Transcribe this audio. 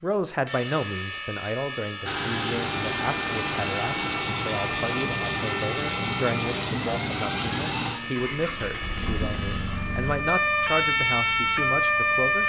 Rose had by no means been idle during the 3 years and a half which had elapsed since they all parted at Tortola, and during which the wolf had not seen her. He would miss her, he well knew, and might not the charge of the house be too much for Clover?